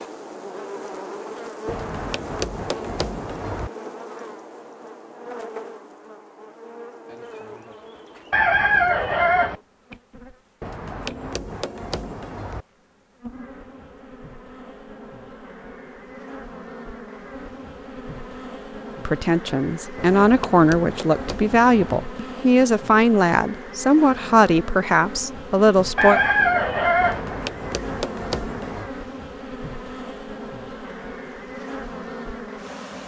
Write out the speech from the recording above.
Pretensions, and on a corner which looked to be valuable. He is a fine lad, somewhat haughty perhaps, a little spoiled.